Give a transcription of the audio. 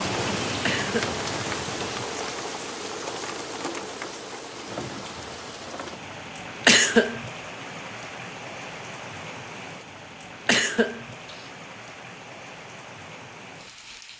(no speech)